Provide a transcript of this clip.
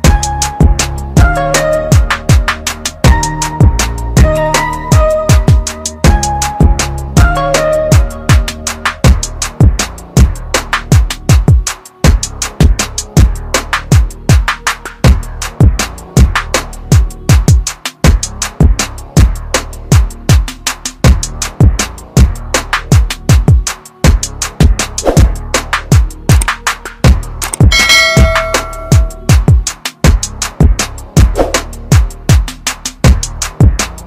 (no speech)